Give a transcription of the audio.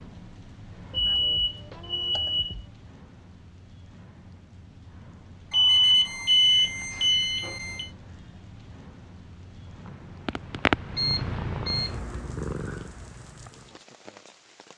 (no speech)